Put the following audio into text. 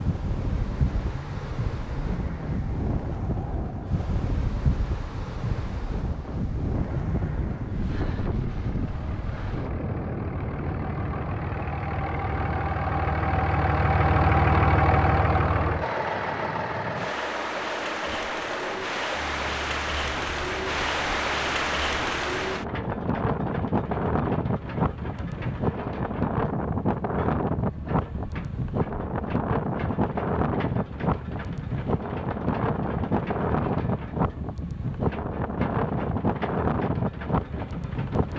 (no speech)